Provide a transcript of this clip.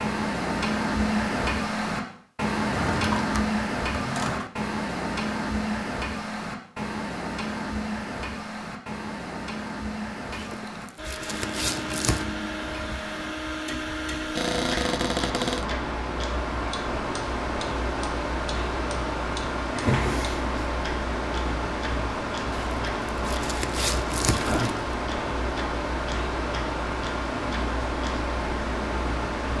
(no speech)